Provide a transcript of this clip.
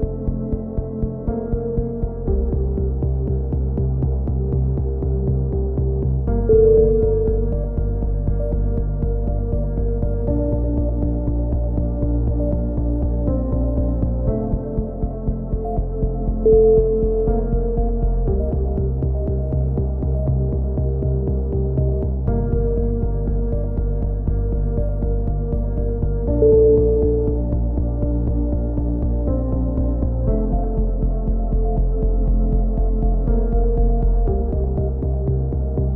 (no speech)